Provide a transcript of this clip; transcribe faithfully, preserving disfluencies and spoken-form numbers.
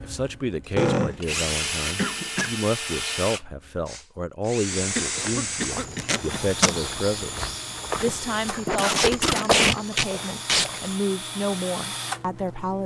If such be the case, my dear Valentine, you must yourself have felt, or at all events have seen feel, the effects of his presence. This time he fell face down on the pavement and moved no more. At their palace